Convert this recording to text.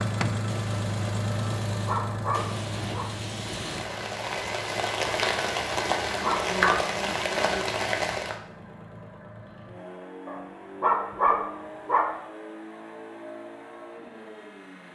(no speech)